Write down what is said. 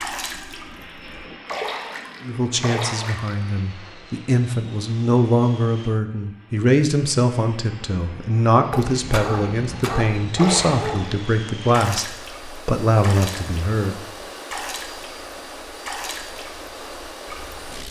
Evil chances behind him. The infant was no longer a burden. He raised himself on tiptoe and knocked with his pebble against the pane too softly to break the glass, but loud enough to be heard.